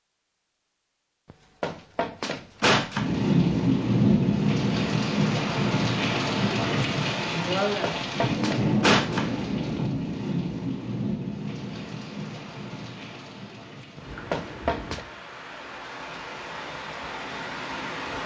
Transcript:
(no speech)